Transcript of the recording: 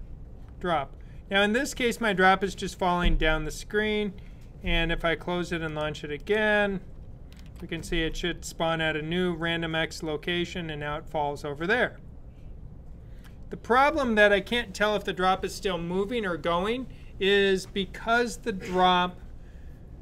drop. Now in this case, my drop is just falling down the screen. And if I close it and launch it again, we can see it should spawn at a new RandomX location, and now it falls over there. The problem that I can't tell if the drop is still moving or going is because the drop